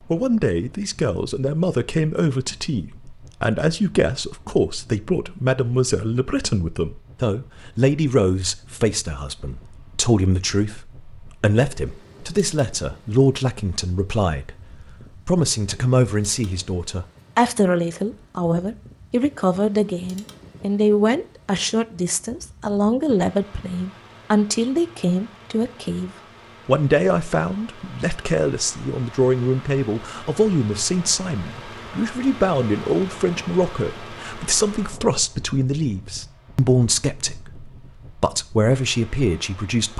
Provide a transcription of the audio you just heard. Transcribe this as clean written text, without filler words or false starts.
Well, one day these girls and their mother came over to tea, and as you guess, of course, they brought Mademoiselle Le Breton with them. So Lady Rose faced her husband, told him the truth, and left him. To this letter, Lord Lackington replied, promising to come over and see his daughter. After a little, however, he recovered again, and they went a short distance along a level plain until they came to a cave. One day I found, left carelessly on the drawing-room table, a volume of Saint Simon, usually bound in old French morocco, with something thrust between the leaves. Born sceptic, but wherever she appeared she produced